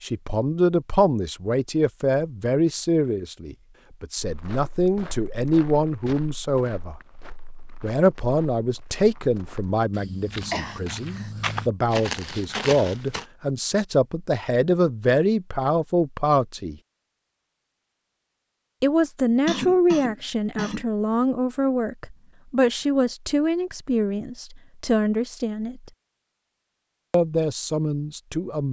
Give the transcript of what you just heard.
She pondered upon this weighty affair very seriously, but said nothing to any one whomsoever. Whereupon I was taken from my magnificent prison, the bowels of his God, and set up at the head of a very powerful party. It was the natural reaction after long overwork, but she was too inexperienced to understand it. Their summons to a